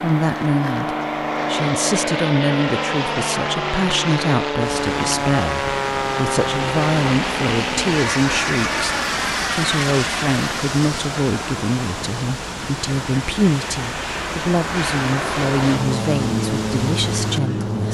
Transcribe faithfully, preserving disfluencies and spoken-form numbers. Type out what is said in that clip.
On that moment, she insisted on knowing the truth with such a passionate outburst of despair, with such a violent flow of tears and shrieks, that her old friend could not avoid giving way to her. Empty of impunity, the blood resumed flowing in his veins with delicious gentleness.